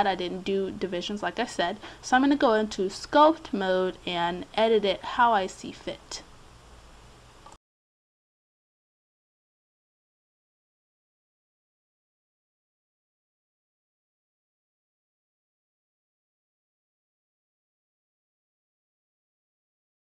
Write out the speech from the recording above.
I didn't do divisions like I said, so I'm going to go into sculpt mode and edit it how I see fit.